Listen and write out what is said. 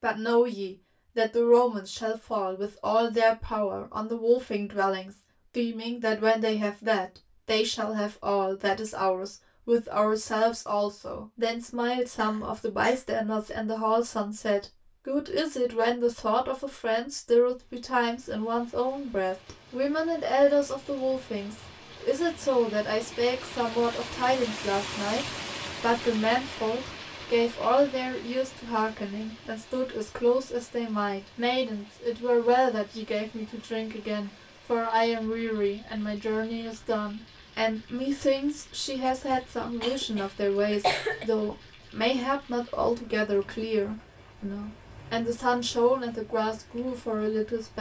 But know ye that the Romans shall fall with all their power on the Wolfing dwellings, deeming that when they have that, they shall have all that is ours, with ourselves also." Then smiled some of the bystanders, and the Hall son said, "Good is it when the thought of a friend stirreth betimes in one's own breast. Women and elders of the Wolfings, is it so that I spake somewhat of tidings last night?" But the menfolk gave all their ears to hearkening, and stood as close as they might. "Maidens, it were well that ye gave me to drink again, for I am weary, and my journey is done. And methinks she has had some vision of their ways, though mayhap not altogether clear." And the sun shone and the grass grew for a little space.